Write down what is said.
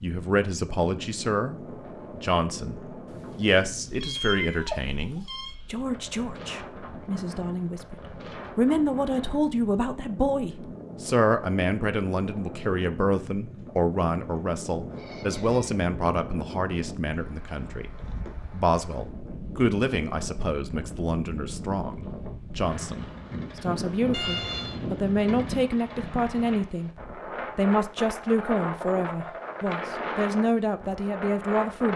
You have read his apology, sir? Johnson. Yes, it is very entertaining. George, Mrs. Darling whispered. Remember what I told you about that boy? Sir, a man bred in London will carry a burthen, or run, or wrestle, as well as a man brought up in the hardiest manner in the country. Boswell. Good living, I suppose, makes the Londoners strong. Johnson. Stars are beautiful, but they may not take an active part in anything. They must just look on forever. Once, there's no doubt that he had behaved rather foolishly.